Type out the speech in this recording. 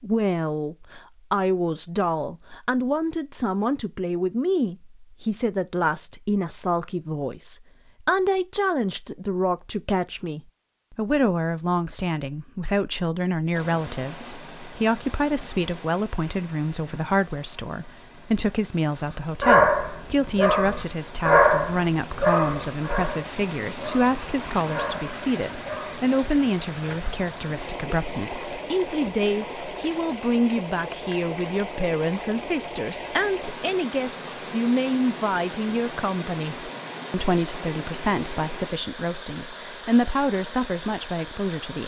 Well, I was dull and wanted someone to play with me, he said at last in a sulky voice, and I challenged the rock to catch me. A widower of long standing, without children or near relatives, he occupied a suite of well-appointed rooms over the hardware store and took his meals at the hotel. Guilty interrupted his task of running up columns of impressive figures to ask his callers to be seated and opened the interview with characteristic abruptness. In 3 days, he will bring you back here with your parents and sisters and any guests you may invite in your company. 20 to 30% by sufficient roasting, and the powder suffers much by exposure to the